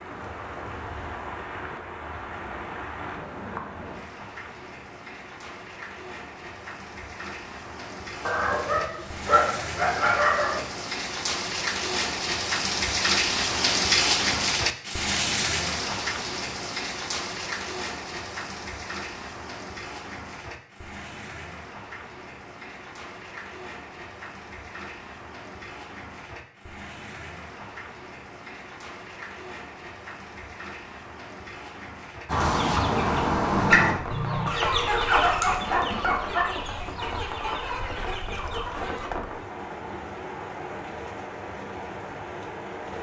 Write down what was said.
(no speech)